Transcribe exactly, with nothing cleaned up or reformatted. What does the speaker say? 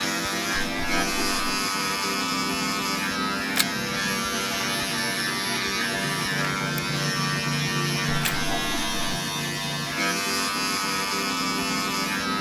(no speech)